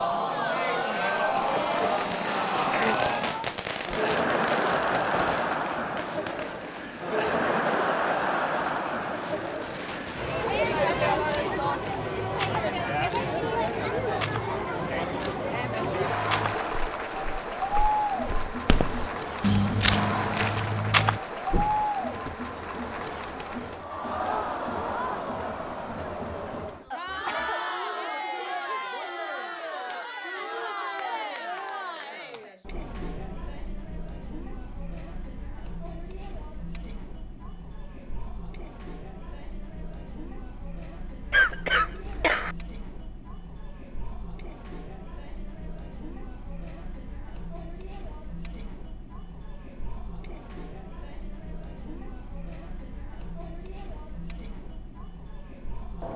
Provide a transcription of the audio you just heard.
(no speech)